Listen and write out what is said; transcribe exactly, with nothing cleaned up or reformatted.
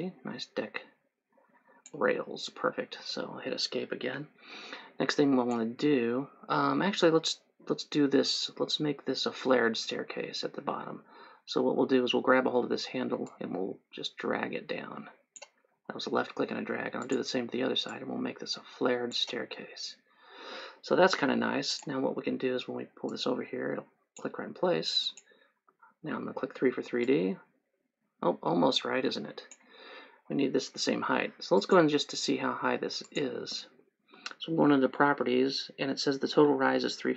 Nice deck rails, perfect. So I'll hit escape again. Next thing we'll want to do, um, actually let's let's do this. Let's make this a flared staircase at the bottom. So what we'll do is we'll grab a hold of this handle and we'll just drag it down. That was a left click and a drag. I'll do the same to the other side and we'll make this a flared staircase. So that's kind of nice. Now what we can do is when we pull this over here, it'll click right in place. Now I'm going to click three for three D. Oh, almost right, isn't it? We need this the same height. So let's go ahead and just to see how high this is. So we're going into properties, and it says the total rise is three